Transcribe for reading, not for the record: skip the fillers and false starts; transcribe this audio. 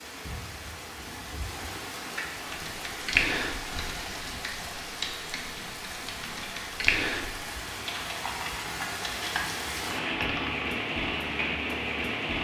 (no speech)